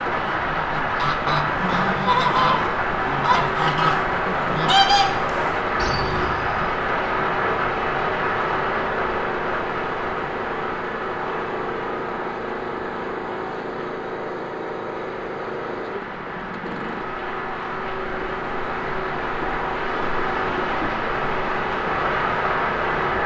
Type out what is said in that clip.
(no speech)